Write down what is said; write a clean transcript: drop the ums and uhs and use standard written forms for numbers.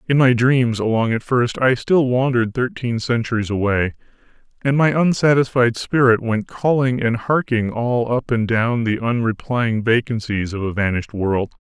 In my dreams along at first I still wandered 13 centuries away, and my unsatisfied spirit went calling and harking all up and down the unreplying vacancies of a vanished world.